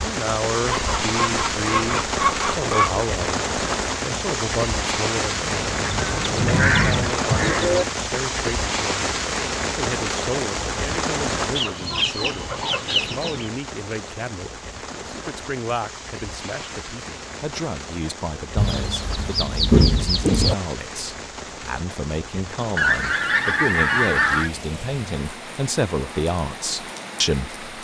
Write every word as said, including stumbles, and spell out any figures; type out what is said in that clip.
An hour, two, three, I don't know how long. There's sort of a bunch of smaller and then I kind of went by it, very straightforward. They had it stolen, and everything was rumored and disordered. A small and unique inlaid cabinet, secret spring lock, had been smashed to pieces. A drug used by the dyers for dyeing crimsons and scarlets, and for making carmine, a brilliant red used in painting and several of the arts.